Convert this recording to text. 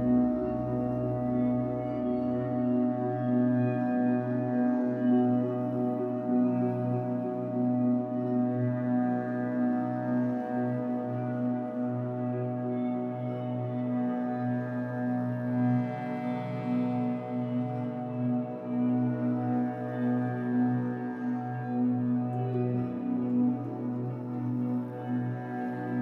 (no speech)